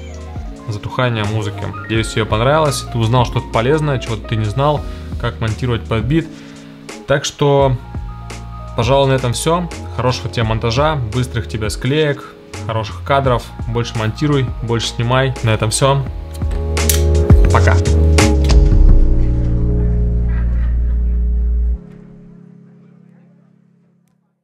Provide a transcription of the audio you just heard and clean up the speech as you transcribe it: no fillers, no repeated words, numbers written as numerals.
затухания музыки. Надеюсь, тебе понравилось, ты узнал что-то полезное, чего-то ты не знал, как монтировать под бит. Так что, пожалуй, на этом все. Хорошего тебе монтажа, быстрых тебе склеек, хороших кадров, больше монтируй, больше снимай. На этом все. Пока.